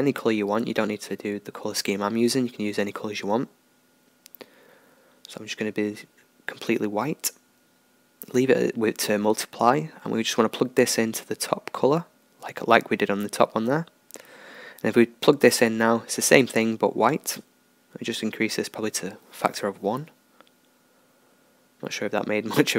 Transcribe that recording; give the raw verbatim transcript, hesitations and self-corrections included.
any colour you want. You don't need to do the colour scheme I'm using, you can use any colours you want. So I'm just going to be completely white. Leave it with to multiply, and we just want to plug this into the top colour, like like we did on the top one there. And if we plug this in now, it's the same thing but white. We just increase this probably to a factor of one. Not sure if that made much of